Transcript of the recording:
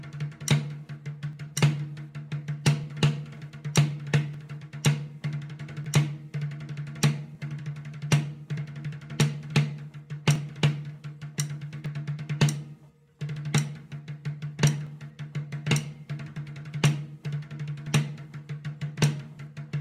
(no speech)